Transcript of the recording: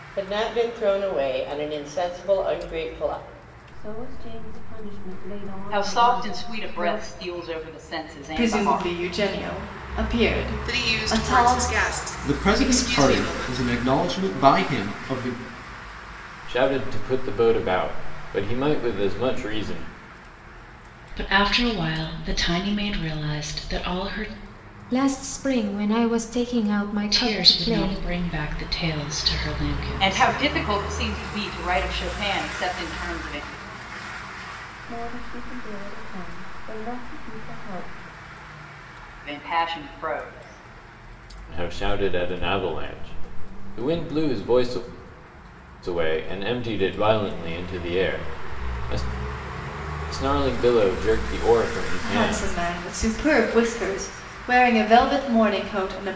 had not been thrown away on an insensible, ungrateful eye. So was Jane's punishment laid on? How soft and sweet a breath steals over the senses and presumably Eugenio appeared. That he used towards his guest. The president's parting is an acknowledgement by him of the... Shouted to put the boat about, but he might with as much reason. But after a while, the tiny maid realized that all her... Last spring, when I was taking out my tears would not bring back the tales to her lambkins. And how difficult it seems to be to write of Chopin except in terms of it. Impassioned prose. Have shouted at an avalanche. The wind blew his voice away and emptied it violently into the air. A snarling billow jerked the oar from his hand. A handsome man with superb whiskers, wearing a velvet morning coat and a